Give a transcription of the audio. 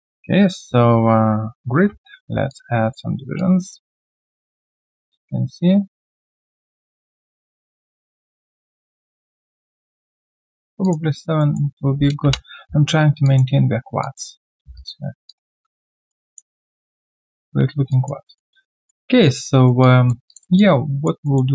Okay, so grid, let's add some divisions. You can see. Probably 7 will be good. I'm trying to maintain the quads. Great looking quads. Okay, so yeah, what we'll do